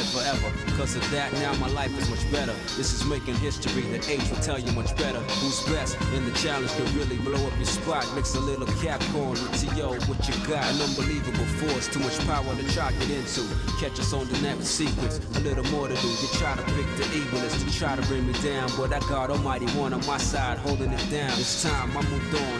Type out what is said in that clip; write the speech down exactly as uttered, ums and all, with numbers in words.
forever. Because of that, now my life is much better. This is making history, the age will tell you much better who's best. And the challenge could really blow up your spot. Mix a little Capcorn with T O, what you got? An unbelievable force, too much power to try to get into. Catch us on the net with secrets, a little more to do. You try to pick the evilest to try to bring me down, but I got Almighty One on my side holding it down. It's time I moved on,